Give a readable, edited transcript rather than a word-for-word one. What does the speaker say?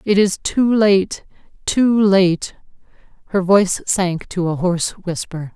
It is too late, too late." Her voice sank to a hoarse whisper.